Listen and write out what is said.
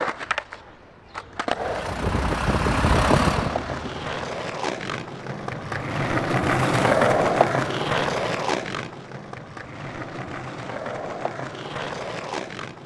(no speech)